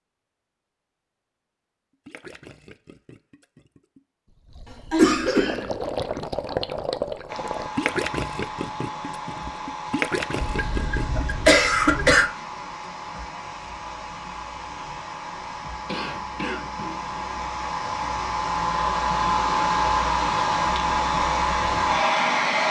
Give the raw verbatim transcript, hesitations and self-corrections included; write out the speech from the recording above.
(no speech)